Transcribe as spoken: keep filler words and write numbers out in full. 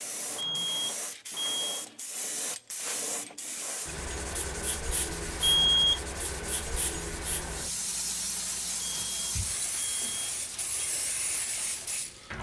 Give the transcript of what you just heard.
(no speech)